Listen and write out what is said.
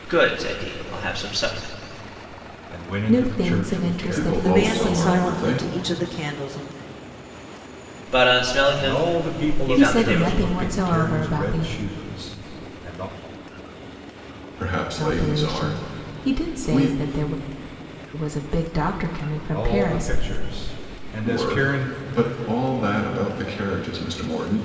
Good, said he. I'll have some supper. No things of interest. The man went silently to each of the candles. But on smelling them, all the people he said nothing whatsoever about these shoes. Perhaps ladies are. He did say that there was a big doctor coming from Paris. And as Karen, but all that about the characters, Mr. Morton.